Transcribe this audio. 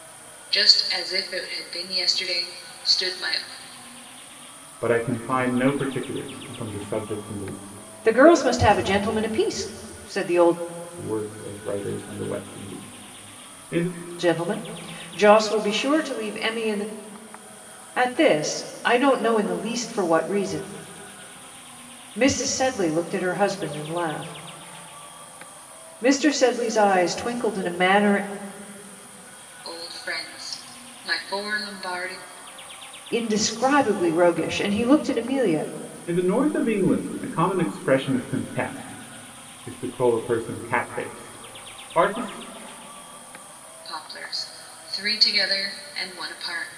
Just as if it had been yesterday, stood my... But I can find no particulars from the subject in the... The girls must have a gentleman apiece, said the old... The words of writers on the West Indies. Gentlemen, Joss will be sure to leave Emmy in the... At this, I don't know in the least for what reason. Mrs. Sedley looked at her husband and laughed. Mr. Sedley's eyes twinkled in a manner... Old friends, my 4 Lombardy... Indescribably roguish, and he looked at Amelia. In the north of England, a common expression of contempt is to call a person cat-faced. Artists? Poplars, 3 together and 1 apart.